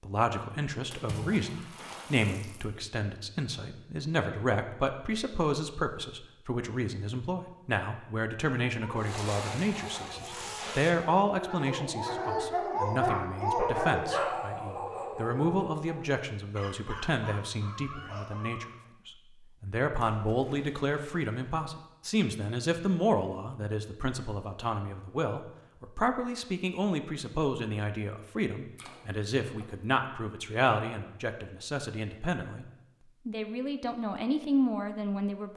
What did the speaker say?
The logical interest of reason, namely to extend its insight, is never direct, but presupposes purposes for which reason is employed. Now, where determination according to laws of nature ceases, there all explanation ceases also, and nothing remains but defense, i.e., the removal of the objections of those who pretend to have seen deeper into the nature of things, and thereupon boldly declare freedom impossible. It seems then as if the moral law, that is, the principle of autonomy of the will, were properly speaking only presupposed in the idea of freedom, and as if we could not prove its reality and objective necessity independently. They really don't know anything more than when they were